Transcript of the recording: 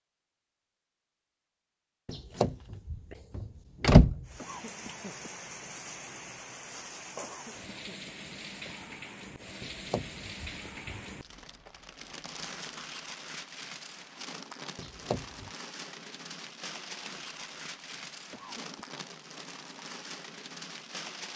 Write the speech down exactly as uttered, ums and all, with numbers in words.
(no speech)